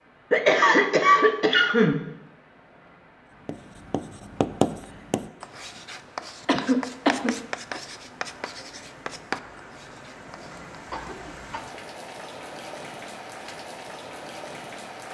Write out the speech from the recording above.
(no speech)